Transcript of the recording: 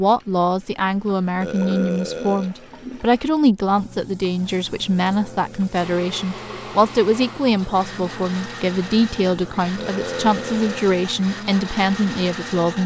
what laws the Anglo-American Union was formed, but I could only glance at the dangers which menaced that confederation, whilst it was equally impossible for me to give a detailed account of its chances of duration independently of its laws and